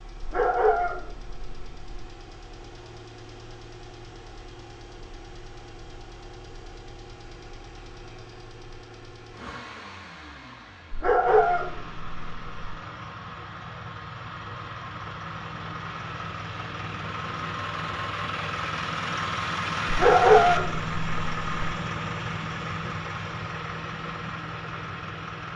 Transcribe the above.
(no speech)